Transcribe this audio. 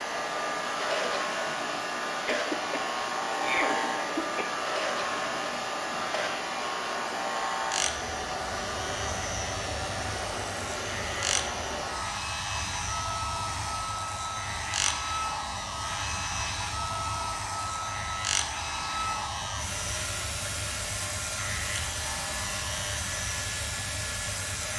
(no speech)